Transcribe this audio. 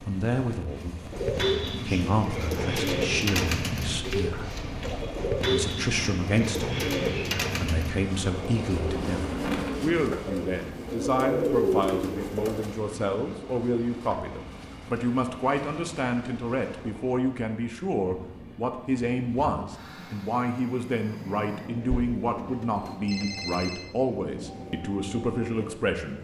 And therewithal, King Arthur pressed his shield and his spear, and Sir Tristram against him, and they came so eagerly together. Will you then design the profiles of these mouldings yourselves, or will you copy them? But you must quite understand Tintoret before you can be sure what his aim was, and why he was then right in doing what would not be right always. To a superficial expression,